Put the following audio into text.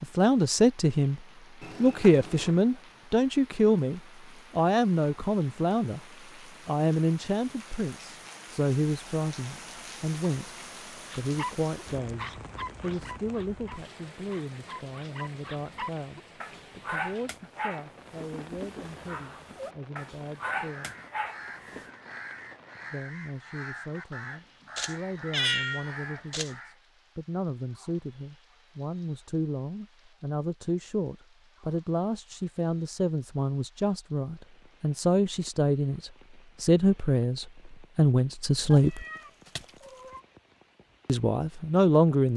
The flounder said to him, "Look here, fisherman, don't you kill me. I am no common flounder. I am an enchanted prince." So he was frightened, and went, but he was quite dazed. There was still a little patch of blue in the sky among the dark clouds, but towards the south they were red and heavy, as in a bad storm. Then, as she was so tired, she lay down on one of the little beds, but none of them suited her. One was too long, another too short, but at last she found the 7th one was just right, and so she stayed in it, said her prayers, and went to sleep. His wife, no longer in